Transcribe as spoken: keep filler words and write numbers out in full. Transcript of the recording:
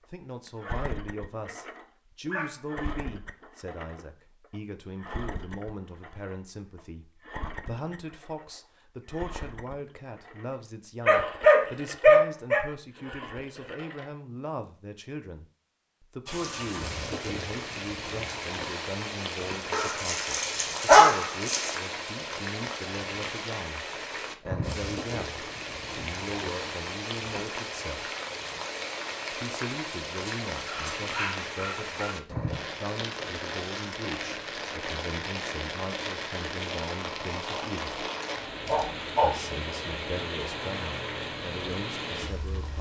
"Think not so vilely of us, Jews though we be," said Isaac, eager to improve the moment of apparent sympathy. "The hunted fox, the tortured wild cat, loves its young. The despised and persecuted race of Abraham love their children. The poor Jew had been hastily thrust into a dungeon vault of the castle, the floor of which was deep beneath the level of the ground, and very damp, being lower than even the moat itself. He saluted Verena in doffing his velvet bonnet, garnished with a golden brooch, representing Saint Michael trampling down the Prince of Evil. His sadistic belly was strong, but arranged for several